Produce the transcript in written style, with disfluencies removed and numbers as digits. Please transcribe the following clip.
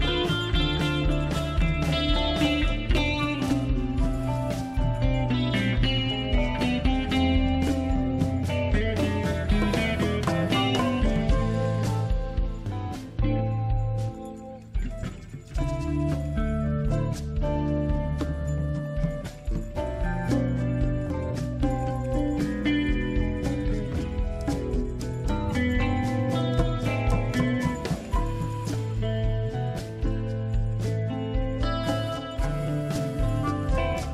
(no speech)